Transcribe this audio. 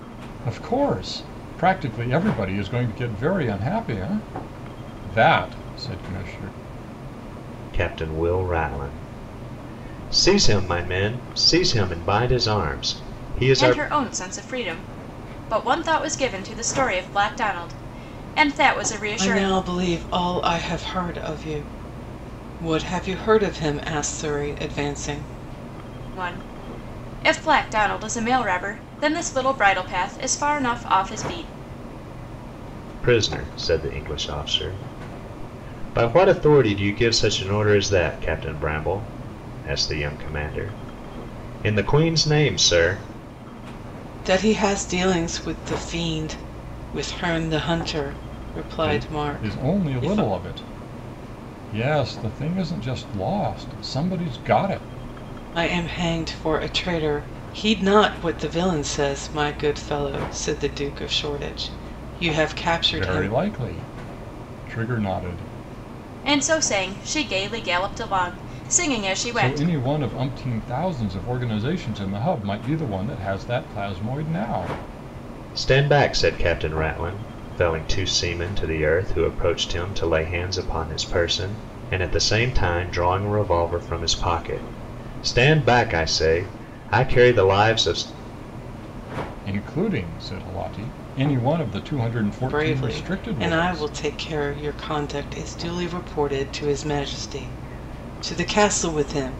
Of course. Practically everybody is going to get very unhappy, huh? That, said Commissioner. Captain Will Rattlin. Seize him, my men. Seize him and bind his arms. He is and her own sense of freedom. But one thought was given to the story of Black Donald, and that was a reassuring. I now believe all I have heard of you. What have you heard of him? Asked Surrey, advancing. 1. If Black Donald is a mail robber, then this little bridle path is far enough off his beat. Prisoner, said the English officer. By what authority do you give such an order as that, Captain Bramble? Asked the young commander. In the Queen's name, sir. That he has dealings with the fiend, with Herne the Hunter, replied Mark. There's only a little of it. Yes, the thing isn't just lost. Somebody's got it. I am hanged for a traitor. Heed not what the villain says, my good fellow, said the Duke of Shoreditch. You have captured him. Very likely. Trigger nodded. And so saying, she gaily galloped along, singing as she went. So any one of umpteen thousands of organizations in the hub might be the one that has that plasmoid now. Stand back, said Captain Rattlin, felling 2 seamen to the earth who approached him to lay hands upon his person, and at the same time drawing a revolver from his pocket. Stand back, I say. I carry the lives of... Including, said Halati, any one of the 214 bravely, restricted ones. And I will take care your conduct is duly reported to His Majesty. To the castle with him.